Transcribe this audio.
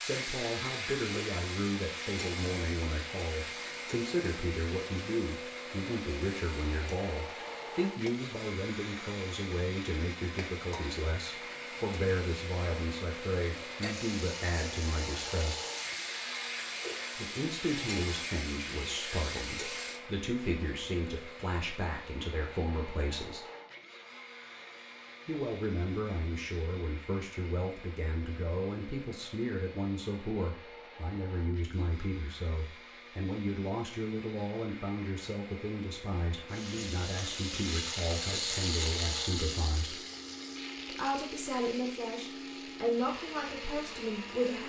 Said Paul, how bitterly I rue that fatal morning when I called. Consider, Peter, what you do. You won't be richer when you're bald. Think you, by rending curls away to make your difficulties less? Forbear this violence, I pray. You do but add to my distress. The instantaneous change was startling. The two figures seemed to flash back into their former places. You well remember, I am sure, when first your wealth began to go, and people sneered at one so poor. I never used my Peter so. And when you'd lost your little all and found yourself a thing despised, I need not ask you to recall how tenderly I sympathized. Out of the sad in the flesh, and knocking like a postman with a